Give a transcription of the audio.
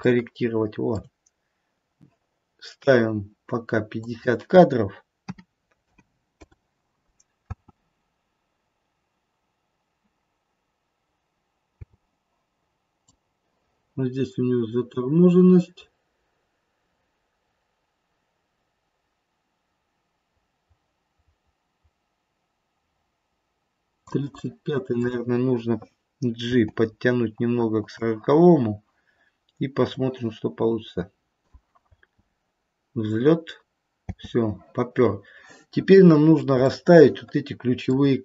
корректировать. Вот. Ставим пока 50 кадров. Вот здесь у него заторможенность. — 35-й, наверное, нужно G подтянуть немного к 40-му. И посмотрим, что получится. Взлет. Все, попер. Теперь нам нужно расставить вот эти ключевые